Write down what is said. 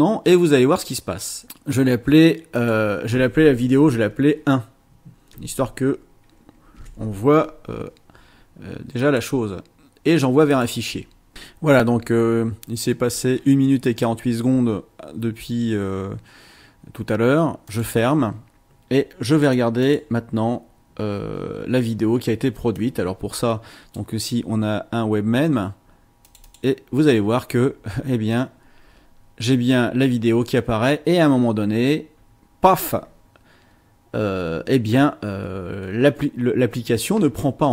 et vous allez voir ce qui se passe. Je vais l'appeler la vidéo, je vais l'appeler 1, histoire que on voit déjà la chose. Et j'envoie vers un fichier. Voilà, donc il s'est passé 1 minute et 48 secondes depuis tout à l'heure. Je ferme et je vais regarder maintenant la vidéo qui a été produite. Alors pour ça, donc ici on a un webmem et vous allez voir que eh bien j'ai bien la vidéo qui apparaît et à un moment donné, paf, l'application ne prend pas